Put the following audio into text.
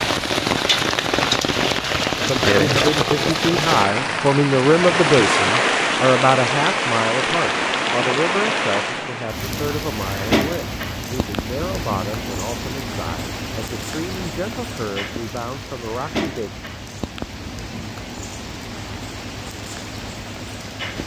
Some 750 feet high, forming the rim of the basin, are about a half-mile apart, while the river itself is perhaps a third of a mile in width, using narrow bottoms and alternate sides, as the stream in gentle curves rebounds from the rocky ditch.